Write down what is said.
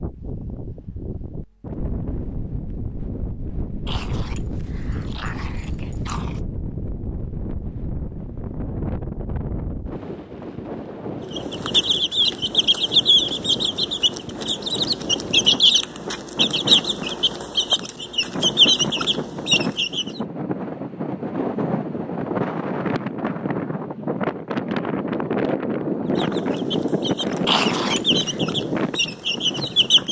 (no speech)